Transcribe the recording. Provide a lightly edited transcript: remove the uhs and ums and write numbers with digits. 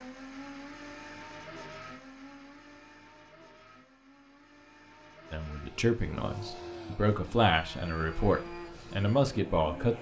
Then with the chirping noise, broke a flash and a report, and a musket ball cut